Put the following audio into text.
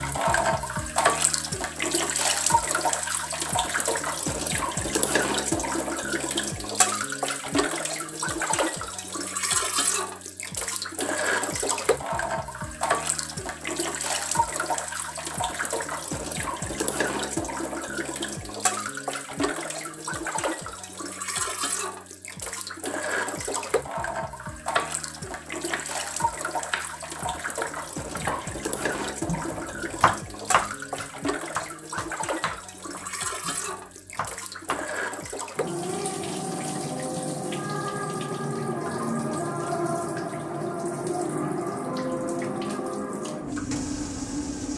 (no speech)